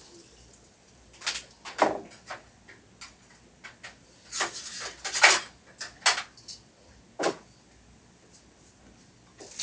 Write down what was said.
(no speech)